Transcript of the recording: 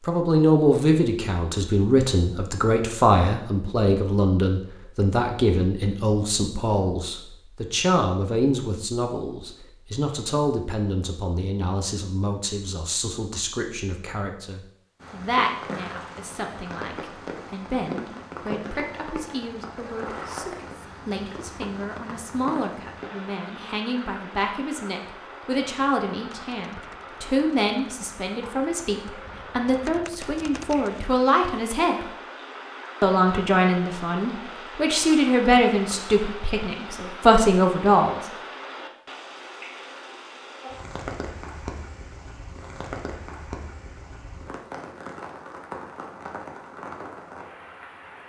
Probably no more vivid account has been written of the Great Fire and Plague of London than that given in Old St. Paul's. The charm of Ainsworth's novels is not at all dependent upon the analysis of motives or subtle description of character. That now is something like, and Ben, who had pricked up his ears at the word circus, laid his finger on a smaller cut of a man hanging by the back of his neck with a child in each hand, 2 men suspended from his feet, and the third swinging forward to alight on his head. So long to join in the fun, which suited her better than stupid picnics or fussing over dolls.